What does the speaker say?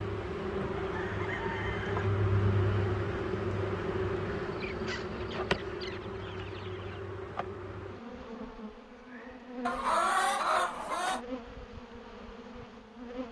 (no speech)